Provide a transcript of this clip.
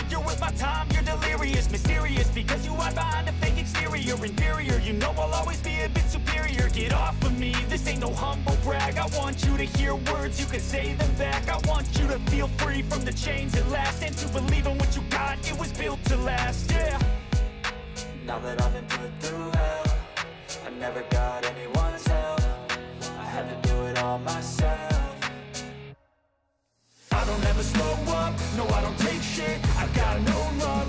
You're with my time, you're delirious, mysterious, because you hide behind a fake exterior. Inferior, you know I'll always be a bit superior. Get off of me, this ain't no humble brag. I want you to hear words, you can say them back. I want you to feel free from the chains at last, and to believe in what you got, it was built to last, yeah. Now that I've been put through hell, I never got anyone's help. I had to do it all myself. I don't ever slow up, no I don't take shit. I got no love